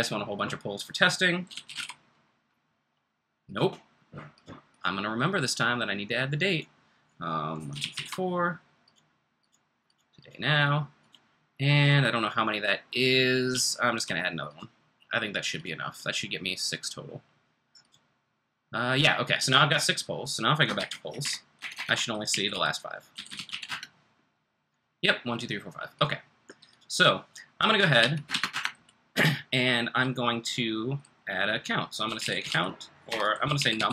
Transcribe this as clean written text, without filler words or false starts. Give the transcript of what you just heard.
just want a whole bunch of polls for testing. Nope. I'm going to remember this time that I need to add the date. 1, 2, 3, 4. Today now. And I don't know how many that is. I'm just going to add another one. I think that should be enough. That should get me 6 total. Yeah, okay. So now I've got 6 polls. So now if I go back to polls, I should only see the last 5. Yep, 1, 2, 3, 4, 5. Okay. So I'm going to go ahead and I'm going to add a count. So I'm going to say count, or I'm going to say num.